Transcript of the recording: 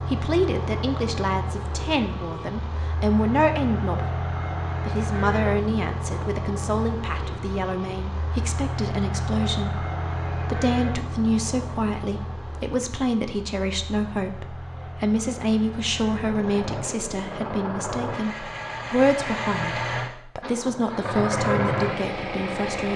He pleaded that English lads of 10 wore them, and were no end nodded. But his mother only answered with a consoling pat of the yellow mane. He expected an explosion, but Dan took the news so quietly, it was plain that he cherished no hope, and Mrs. Amy was sure her romantic sister had been mistaken. Words were hard, but this was not the first time that Didgate had been frustrated.